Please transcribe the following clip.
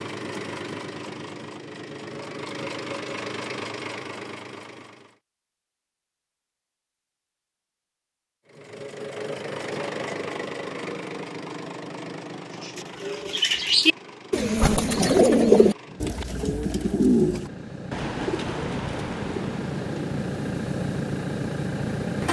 (no speech)